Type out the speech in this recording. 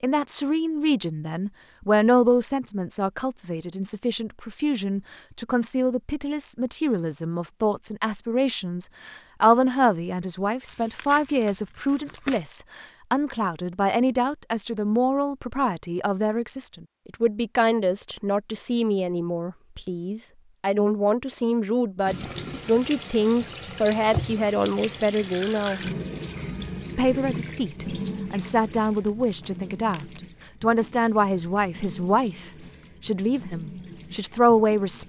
In that serene region, then, where noble sentiments are cultivated in sufficient profusion to conceal the pitiless materialism of thoughts and aspirations, Alvan Hervey and his wife spent 5 years of prudent bliss, unclouded by any doubt as to the moral propriety of their existence. It would be kindest not to see me any more, please. I don't want to seem rude, but don't you think perhaps you had almost better go now? Paper at his feet, and sat down with a wish to think it out, to understand why his wife, should leave him, should throw away respect